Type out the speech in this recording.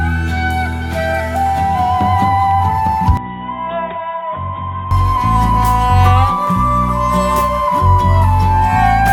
(no speech)